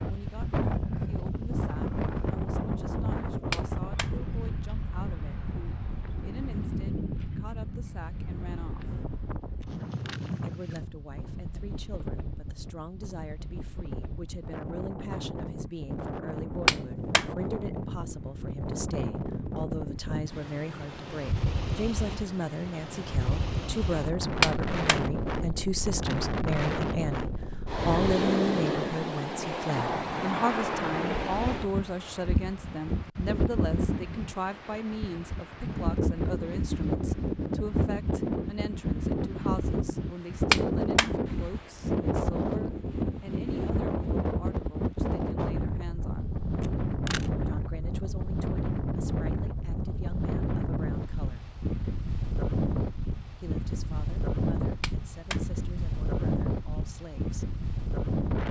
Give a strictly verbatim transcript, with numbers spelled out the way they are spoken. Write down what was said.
When he got home he opened the sack, and was so much astonished while he saw a little boy jump out of it, who, in an instant, caught up the sack and ran off. Edward left a wife and three children, but the strong desire to be free, which had been a ruling passion of his being from early boyhood, rendered it impossible for him to stay, although the ties were very hard to break. James left his mother, Nancy Kell, two brothers, Robert and Henry, and two sisters, Mary and Annie, all living in the neighborhood whence he fled. In harvest time all doors are shut against them; nevertheless they contrived by means of picklocks and other instruments to effect an entrance into houses, when they steal linen, cloaks, and silver, and any other movable article which they can lay their hands on. John Greenwich was only twenty, a sprightly, active young man of a brown color. He left his father, mother, and seven sisters and one brother, all slaves.